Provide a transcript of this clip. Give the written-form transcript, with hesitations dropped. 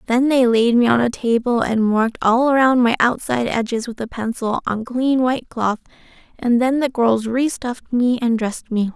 Then they laid me on a table and marked all around my outside edges with a pencil on clean white cloth, and then the girls restuffed me and dressed me.